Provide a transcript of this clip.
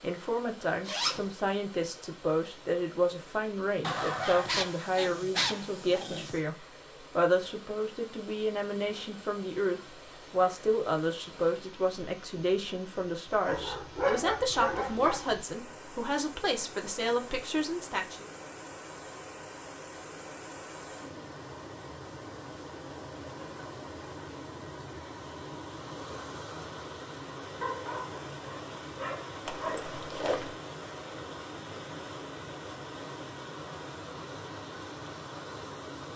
in former times some scientists supposed that it was a fine rain that fell from the higher regions of the atmosphere. Others supposed it to be an emanation from the earth, while still others supposed it was an exudation from the stars. I was at the shop of Morse Hudson, who has a place for the sale of pictures and statues.